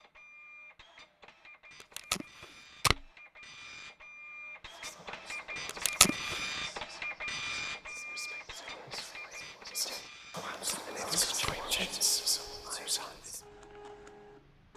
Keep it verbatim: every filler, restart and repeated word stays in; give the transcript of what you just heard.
(no speech)